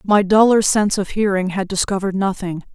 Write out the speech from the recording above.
My duller sense of hearing had discovered nothing.